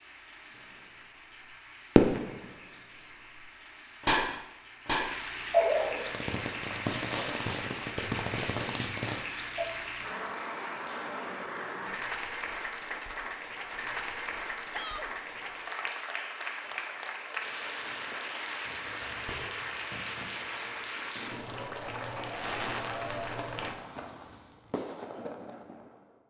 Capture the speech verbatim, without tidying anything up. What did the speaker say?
(no speech)